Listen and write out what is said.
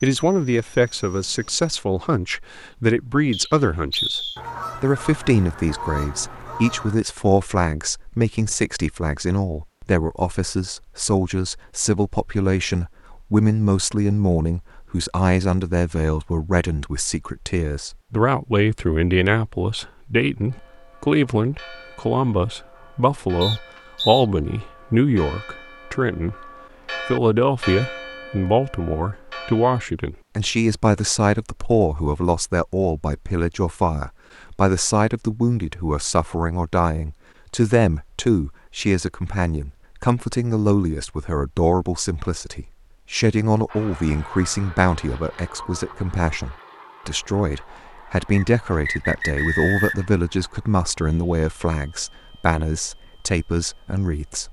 It is one of the effects of a successful hunch that it breeds other hunches. There are 15 of these graves, each with its 4 flags, making 60 flags in all. There were officers, soldiers, civil population, women mostly in mourning, whose eyes under their veils were reddened with secret tears. The route lay through Indianapolis, Dayton, Cleveland, Columbus, Buffalo, Albany, New York, Trenton, Philadelphia, and Baltimore to Washington. And she is by the side of the poor who have lost their all by pillage or fire, by the side of the wounded who are suffering or dying. To them, too, she is a companion, comforting the lowliest with her adorable simplicity, shedding on all the increasing bounty of her exquisite compassion. Destroyed, had been decorated that day with all that the villagers could muster in the way of flags, banners, tapers, and wreaths.